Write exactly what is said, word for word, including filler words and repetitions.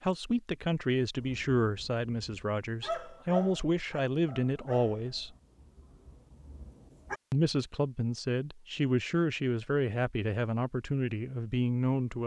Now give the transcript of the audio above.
"How sweet the country is, to be sure," sighed Missus Rogers. "I almost wish I lived in it always." Missus Clubman said she was sure she was very happy to have an opportunity of being known to